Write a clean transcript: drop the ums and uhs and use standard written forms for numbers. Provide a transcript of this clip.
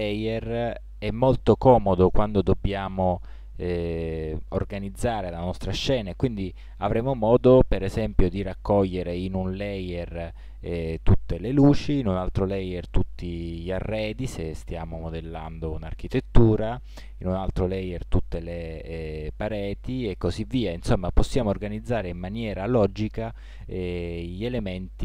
player è molto comodo quando dobbiamo organizzare la nostra scena, e quindi avremo modo per esempio di raccogliere in un layer tutte le luci, in un altro layer tutti gli arredi se stiamo modellando un'architettura, in un altro layer tutte le pareti e così via. Insomma, possiamo organizzare in maniera logica gli elementi